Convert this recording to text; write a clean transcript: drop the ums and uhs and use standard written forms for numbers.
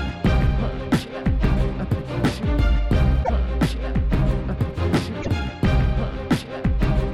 (no speech)